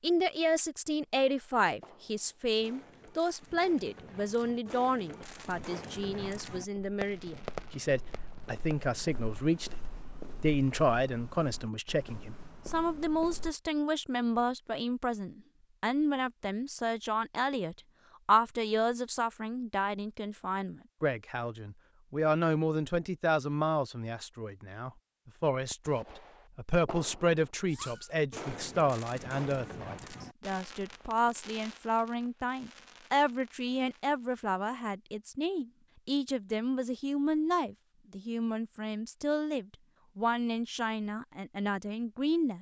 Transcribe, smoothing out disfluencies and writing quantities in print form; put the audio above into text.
In the year 1685, his fame, though splendid, was only dawning, but his genius was in the meridian. He said, "I think our signal's reached it." Dean tried, and Coniston was checking him. Some of the most distinguished members were imprisoned, and one of them, Sir John Eliot, after years of suffering, died in confinement. Greg Haljan, "We are no more than 20,000 miles from the asteroid now." The forest dropped, a purple spread of treetops edged with starlight and earthlight. There stood parsley and flowering thyme. Every tree and every flower had its name. Each of them was a human life. The human frame still lived, one in China and another in Greenland.